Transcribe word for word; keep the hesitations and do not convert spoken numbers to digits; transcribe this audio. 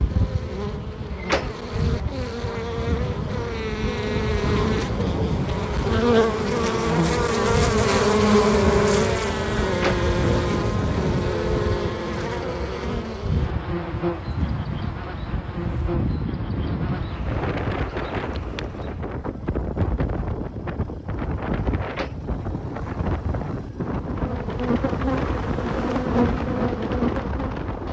(no speech)